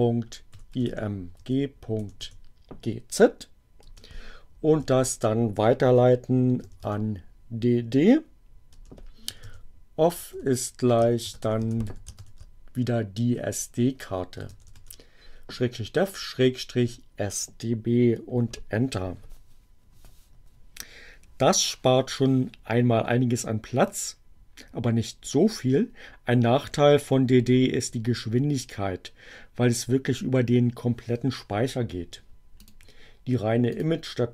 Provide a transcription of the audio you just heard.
img.gz und das dann weiterleiten an dd. Off ist gleich dann wieder die SD-Karte. /dev /sdb und Enter. Das spart schon einmal einiges an Platz, aber nicht so viel. Ein Nachteil von dd ist die Geschwindigkeit, weil es wirklich über den kompletten Speicher geht. Die reine Image-Datei